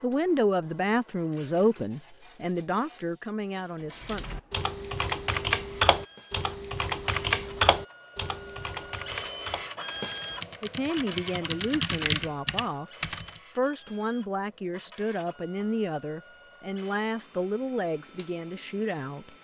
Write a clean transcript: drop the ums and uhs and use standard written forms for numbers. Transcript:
The window of the bathroom was open, and the doctor coming out on his front. The candy began to loosen and drop off. First one black ear stood up and then the other, and last the little legs began to shoot out.